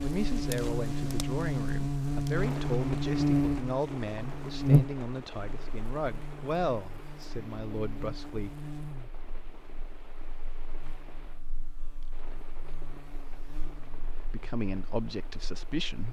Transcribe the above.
When Mrs. Errol entered the drawing room, a very tall, majestic-looking old man was standing on the tiger-skin rug. "Well," said my lord brusquely, becoming an object of suspicion.